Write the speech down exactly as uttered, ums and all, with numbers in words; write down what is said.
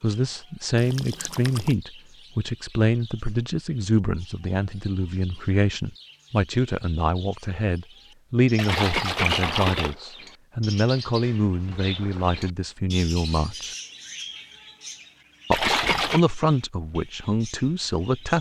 Was this same extreme heat which explained the prodigious exuberance of the antediluvian creation? My tutor and I walked ahead, leading the horses by their bridles, and the melancholy moon vaguely lighted this funereal march, on the front of which hung two silver tassels.